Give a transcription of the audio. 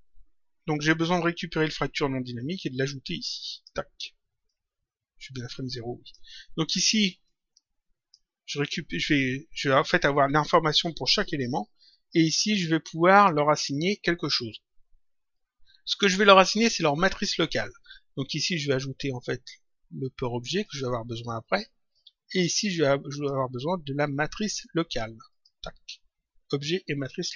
Donc j'ai besoin de récupérer le fracture non dynamique et de l'ajouter ici. Tac. Je suis bien à frame 0, oui. Donc ici, je vais en fait avoir l'information pour chaque élément. Et ici, je vais pouvoir leur assigner quelque chose. Ce que je vais leur assigner, c'est leur matrice locale. Donc ici, je vais ajouter en fait le port objet que je vais avoir besoin après. Et ici, je vais avoir besoin de la matrice locale. Tac. Objet et matrice